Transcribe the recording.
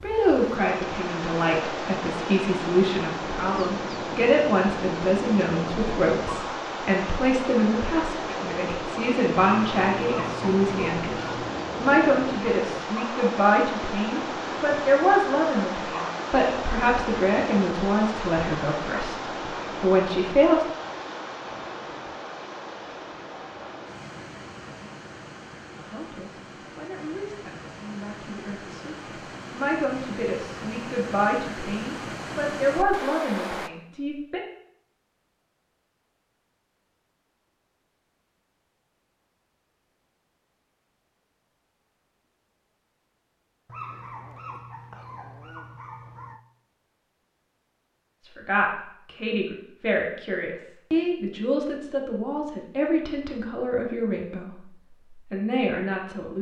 "Boo!" cried the king in delight at this easy solution of the problem. "Get at once a dozen gnomes with ropes, and place them in the passage where they can seize and bind Shaggy as soon as he enters." Am I going to bid a sweet goodbye to pain? But there was love in the pain. But perhaps the dragon was wise to let her go first, for when she fails, why not release them and come back to the earth soon? Am I going to bid a sweet goodbye to pain? But there was love in the pain. Do you bid? Forgot. Katy grew very curious. "See, the jewels that stud the walls have every tint and color of your rainbow, and they are not so elusive."